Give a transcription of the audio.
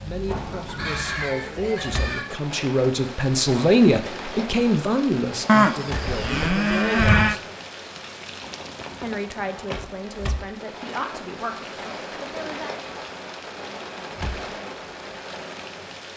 Many prosperous small forges on the country roads of Pennsylvania became valueless after the building of the railroads. Henry tried to explain to his friend that he ought to be working, but there was that